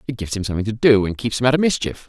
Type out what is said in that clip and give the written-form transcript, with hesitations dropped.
It gives him something to do and keeps him out of mischief.